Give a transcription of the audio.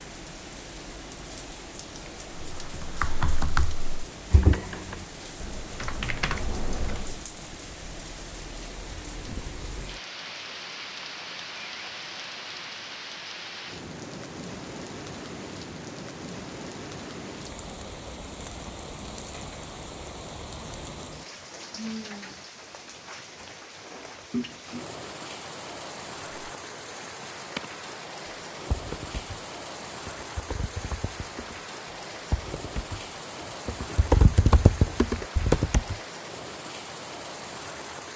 (no speech)